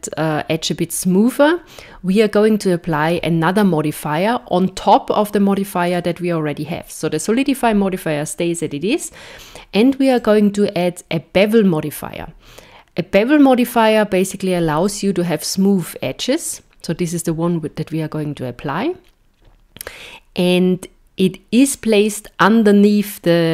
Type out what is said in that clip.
edge a bit smoother, we are going to apply another modifier on top of the modifier that we already have. So the solidify modifier stays as it is, and we are going to add a bevel modifier. A bevel modifier basically allows you to have smooth edges. So this is the one that we are going to apply. And it is placed underneath the